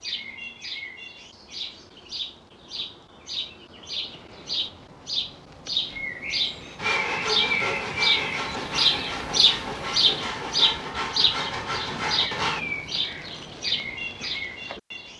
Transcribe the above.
(no speech)